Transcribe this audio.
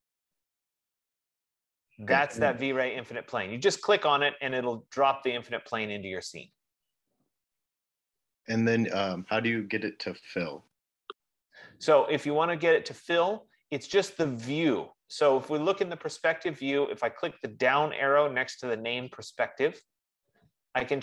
That's that V-Ray infinite plane. You just click on it and it'll drop the infinite plane into your scene. And then how do you get it to fill? So if you want to get it to fill, it's just the view. So if we look in the perspective view, if I click the down arrow next to the name perspective, I can